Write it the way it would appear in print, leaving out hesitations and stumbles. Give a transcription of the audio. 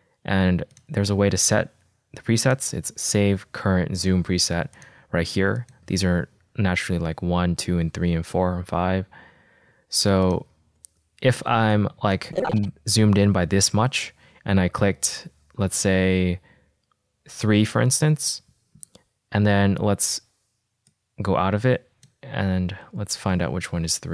And there's a way to set the presets. It's save current zoom preset right here. These are naturally like 1, 2, and 3, and 4, and 5. So if I'm like zoomed in by this much and I clicked, let's say 3, for instance, and then let's go out of it and let's find out which one is 3.